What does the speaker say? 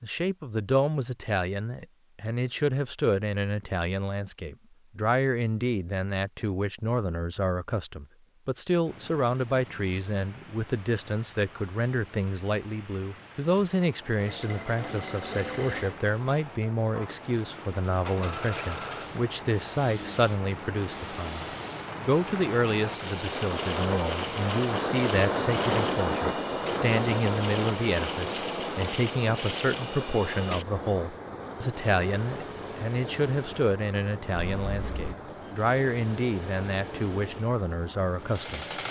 The shape of the dome was Italian, and it should have stood in an Italian landscape, drier indeed than that to which northerners are accustomed, but still surrounded by trees and with a distance that could render things lightly blue. To those inexperienced in the practice of such worship, there might be more excuse for the novel impression which this sight suddenly produced upon them. Go to the earliest of the basilicas in Rome, and you will see that sacred enclosure, standing in the middle of the edifice, and taking up a certain proportion of the whole. It was Italian, and it should have stood in an Italian landscape, drier indeed than that to which northerners are accustomed.